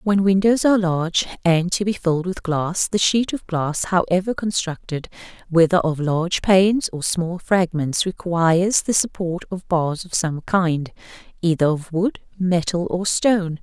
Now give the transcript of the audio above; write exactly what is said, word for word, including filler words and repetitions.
When windows are large and to be filled with glass, the sheet of glass, however constructed, whether of large panes or small fragments, requires the support of bars of some kind, either of wood, metal, or stone.